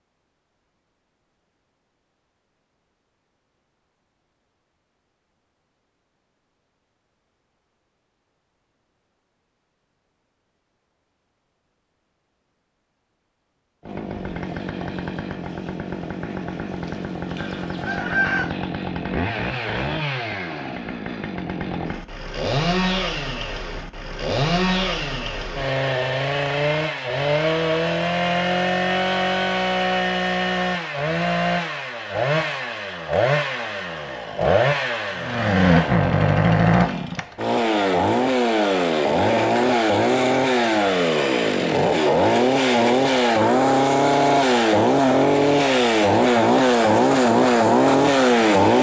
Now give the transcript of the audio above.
(no speech)